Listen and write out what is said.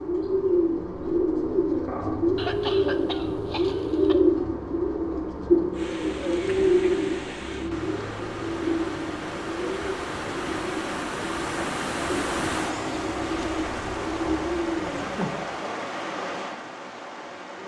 (no speech)